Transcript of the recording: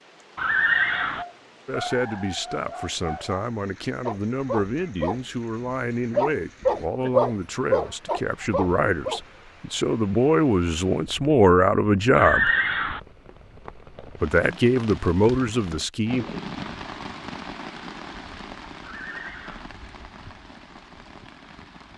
Bess had to be stopped for some time on account of the number of Indians who were lying in wait all along the trails to capture the riders, and so the boy was once more out of a job. But that gave the promoters of the scheme